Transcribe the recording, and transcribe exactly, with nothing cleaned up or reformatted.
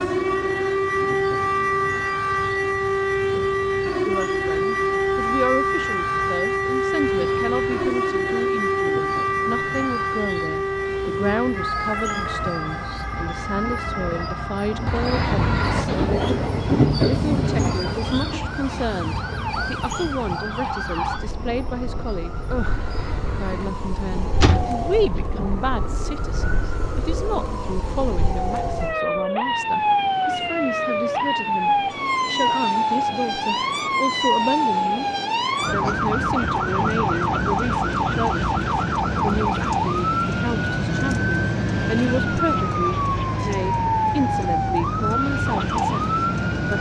You are friends, but we are officially cursed, and sentiment cannot be permitted to influence. Nothing would grow there. The ground was covered with stones, and the sandy soil defied all elements. The little detective was much concerned. The utter want of reticence displayed by his colleague. Ugh, cried La Fontaine. We become bad citizens. It is not through following the maxims of our master. His friends have deserted him. Shall I, his daughter, also abandon him? There was no symptom remaining of the recent occurrences. When he was happy, the Countess's champion, and he was perfectly, nay, insolently calm and self-possessed.